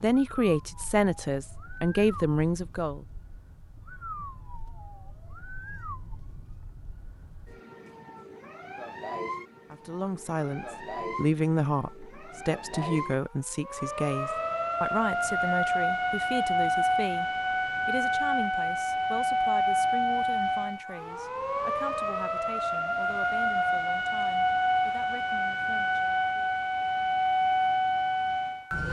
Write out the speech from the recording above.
Then he created senators and gave them rings of gold. After long silence, leaving the heart, steps to Hugo and seeks his gaze. "Quite right," said the notary, who feared to lose his fee. "It is a charming place, well supplied with spring water and fine trees, a comfortable habitation, although abandoned for a long time, without reckoning the furniture."